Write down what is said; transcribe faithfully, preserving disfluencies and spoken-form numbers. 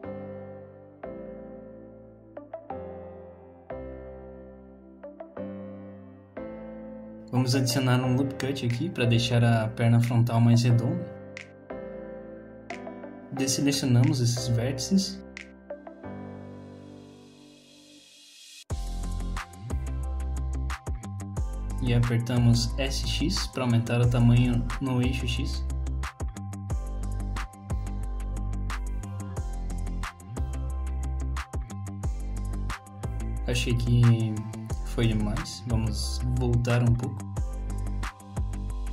Vamos adicionar um loop cut aqui para deixar a perna frontal mais redonda. Desselecionamos esses vértices. E apertamos S X para aumentar o tamanho no eixo X. Achei que foi demais, vamos voltar um pouco.